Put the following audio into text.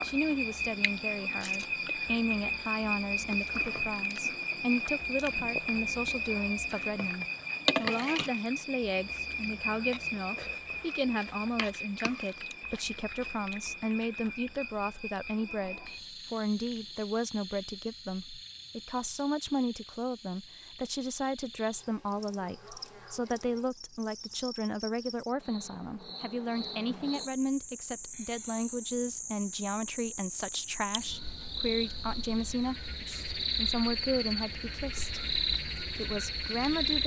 She knew he was studying very hard, aiming at high honors and the Cooper Prize, and took little part in the social doings of Redmond. So long as the hens lay eggs and the cow gives milk, he can have omelettes and junket. But she kept her promise, and made them eat their broth without any bread, for indeed there was no bread to give them. It cost so much money to clothe them that she decided to dress them all alike, so that they looked like the children of a regular orphan asylum. Have you learned anything at Redmond except dead languages and geometry and such trash? Queried Aunt Jamesina. And some were good and had to be kissed. It was Grandma do